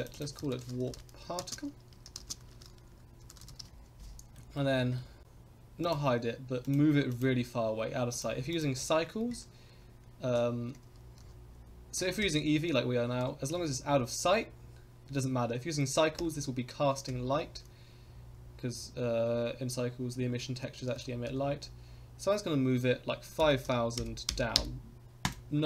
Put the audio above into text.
Let's call it warp particle. And then not hide it, but move it really far away, out of sight. If you're using cycles, so if you're using Eevee like we are now, as long as it's out of sight, it doesn't matter. If you're using cycles, this will be casting light, because in cycles the emission textures actually emit light. So I'm just going to move it like 5,000 down.